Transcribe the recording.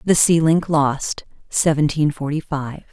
The Sea Link lost, 1745.